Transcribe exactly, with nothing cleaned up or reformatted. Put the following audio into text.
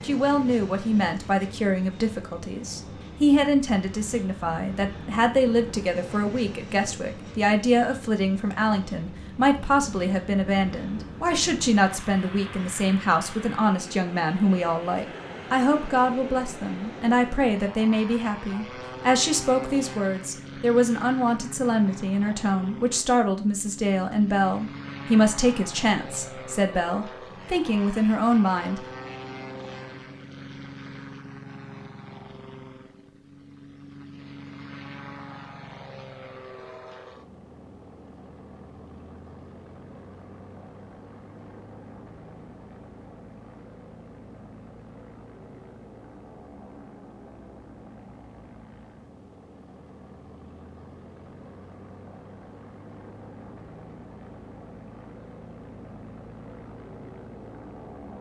She well knew what he meant by the curing of difficulties. He had intended to signify that, had they lived together for a week at Guestwick, the idea of flitting from Allington might possibly have been abandoned. Why should she not spend a week in the same house with an honest young man whom we all like? I hope God will bless them, and I pray that they may be happy. As she spoke these words, there was an unwonted solemnity in her tone which startled Missus Dale and Belle. "He must take his chance," said Belle, thinking within her own mind,